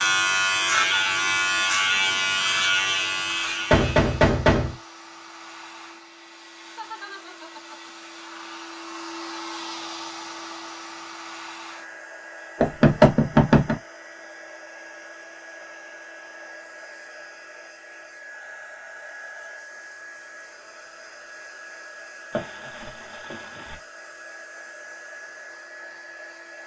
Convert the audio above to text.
(no speech)